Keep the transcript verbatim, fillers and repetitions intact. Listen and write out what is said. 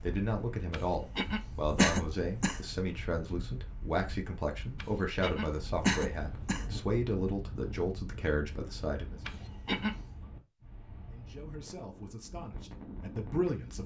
They did not look at him at all, while Don Jose, the semi-translucent, waxy complexion, overshadowed by the soft grey hat, swayed a little to the jolts of the carriage by the side of it. And Jo herself was astonished at the brilliance of